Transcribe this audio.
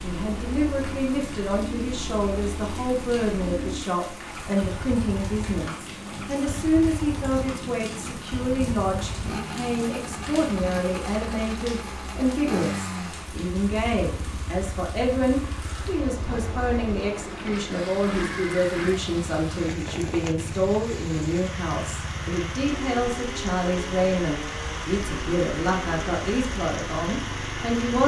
He had deliberately lifted onto his shoulders the whole burden of the shop and the printing business, and as soon as he felt its weight securely lodged, he became extraordinarily animated and vigorous, even gay. As for Edwin, he was postponing the execution of all his good resolutions until he should be installed in the new house. The details of Charlie's raiment. "It's a bit of luck I've got these clothes on," and he wanted